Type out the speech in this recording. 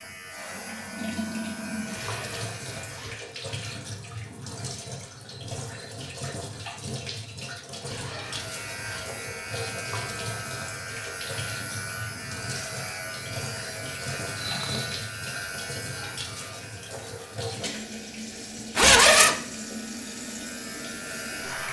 (no speech)